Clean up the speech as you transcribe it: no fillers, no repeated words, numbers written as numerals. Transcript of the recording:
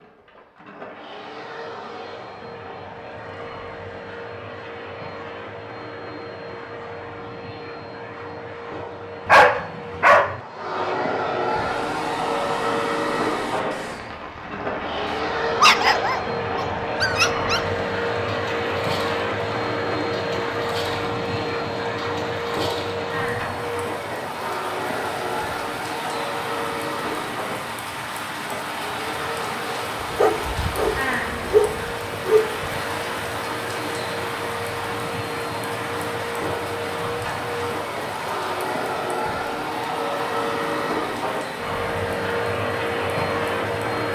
(no speech)